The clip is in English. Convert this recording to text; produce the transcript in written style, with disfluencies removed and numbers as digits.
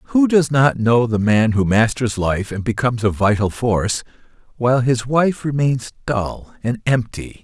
Who does not know the man who masters life and becomes a vital force, while his wife remains dull and empty?